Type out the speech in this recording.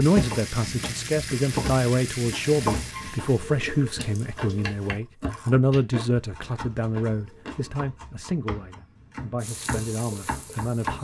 The noise of their passage had scarcely begun to die away towards Shoreby before fresh hoofs came echoing in their wake, and another deserter clattered down the road, this time a single rider, and by his splendid armour, a man of high